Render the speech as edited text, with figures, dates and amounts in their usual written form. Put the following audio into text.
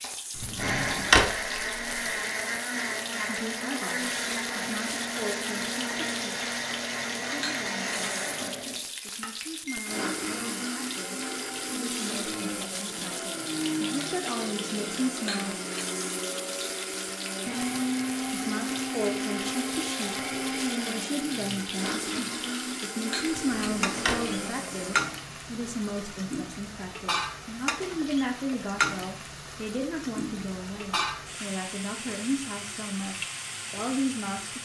It is the most important factor. And often, even after they got well, they did not want to go away. They loved the doctor and his house so much. All these masks